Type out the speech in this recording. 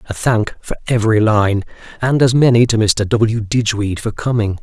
a thank for every line, and as many to Mr. W. Didgweed for coming.